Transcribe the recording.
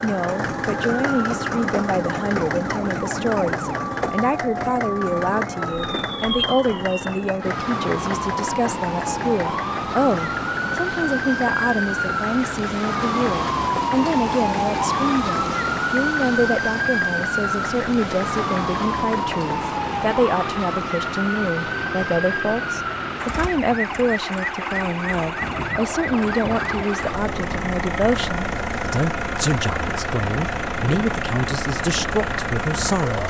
No, but Joanna used to read them by the hundred and tell me the stories, and I've heard Father read aloud to you, and the older girls and the younger teachers used to discuss them at school. Oh, sometimes I think that autumn is the finest season of the year, and then again I like spring better. You remember that Dr. Holmes says of certain majestic and dignified trees that they ought to have a Christian name, like other folks? If I am ever foolish enough to fall in love, I certainly don't want to lose the object of my devotion." "Sir John exclaimed, and he with the Countess is distraught with her sorrow.